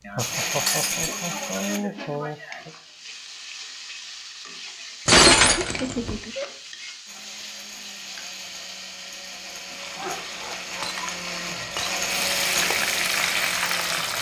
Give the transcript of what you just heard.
(no speech)